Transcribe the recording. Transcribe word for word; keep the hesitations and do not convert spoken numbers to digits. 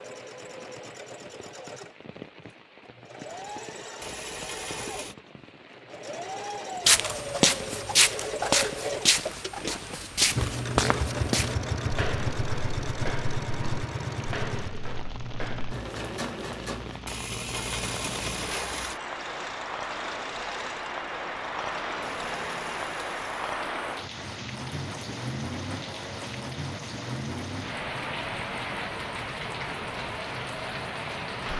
(no speech)